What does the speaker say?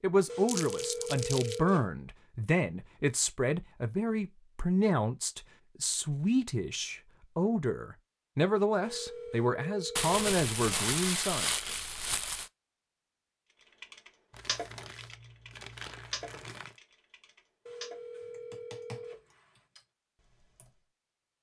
It was odorless until burned. Then it spread a very pronounced, sweetish odor. Nevertheless, they were as common as were green sun.